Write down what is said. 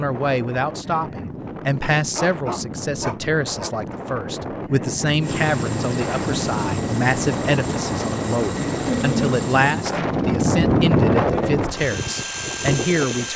our way without stopping, and passed several successive terraces like the first, with the same caverns on the upper side and massive edifices on the lower, until at last the ascent ended at the 5th terrace, and here we